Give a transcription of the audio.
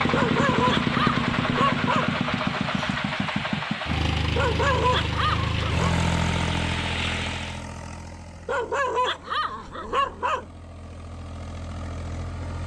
(no speech)